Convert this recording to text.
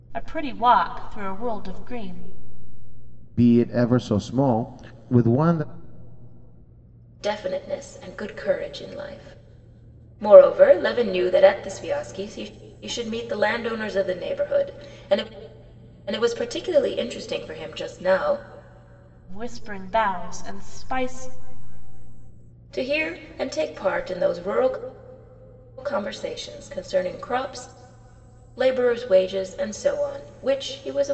A pretty walk through a world of green. Be it ever so small, with one that definiteness and good courage in life. Moreover, Levin knew that at the Sviazhskys he should meet the landowners of the neighborhood, and it was particularly interesting for him just now, whispering boughs and spice, to hear and take part in those rural conversations concerning crops, laborers' wages, and so on, which he was